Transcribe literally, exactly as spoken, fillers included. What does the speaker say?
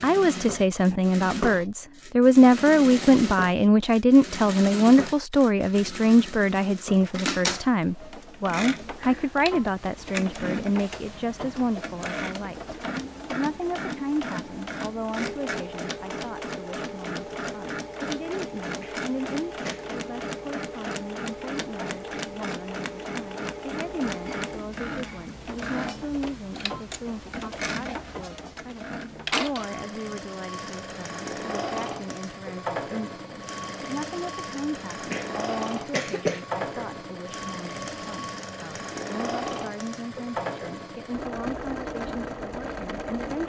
I was to say something about birds. There was never a week went by in which I didn't tell them a wonderful story of a strange bird I had seen for the first time. Well, I could write about that strange bird and make it just as wonderful as I liked. But nothing of the kind happened, although on two occasions I thought to wish one was fun. But he didn't know, and in any case he would like to correspond in these important matters with one another time. A heavy man as well as a good one. He was not so amusing and so thrilling to talk about it for his predecessor, nor, as we were delighted to discover, was acting and tyrannical instinct. But nothing of the kind happened, although on two occasions I thought to wish one was fun. Know about the gardens and plantations, get into long conversations with the workmen, and eventually